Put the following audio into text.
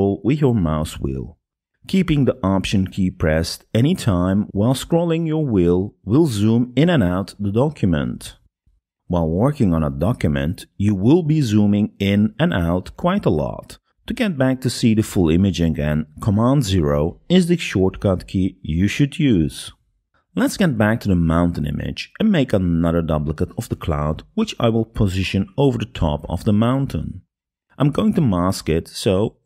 with your mouse wheel. Keeping the Option key pressed anytime while scrolling your wheel will zoom in and out the document. While working on a document, you will be zooming in and out quite a lot. To get back to see the full image again, Command 0 is the shortcut key you should use. Let's get back to the mountain image and make another duplicate of the cloud, which I will position over the top of the mountain. I'm going to mask it, so